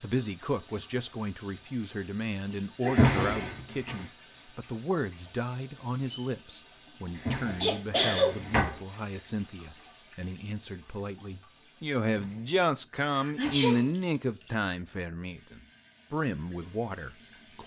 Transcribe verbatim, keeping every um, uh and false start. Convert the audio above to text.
The busy cook was just going to refuse her demand and order her out of the kitchen, but the words died on his lips when he turned and beheld the beautiful Hyacinthia, and he answered politely, "You have just come in the nick of time, fair maiden." Brim with water,